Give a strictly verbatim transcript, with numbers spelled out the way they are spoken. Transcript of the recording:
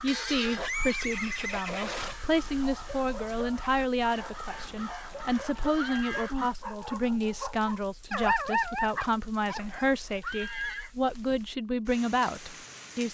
"You see," pursued Mister Brownlow, "placing this poor girl entirely out of the question, and supposing it were possible to bring these scoundrels to justice without compromising her safety, what good should we bring about?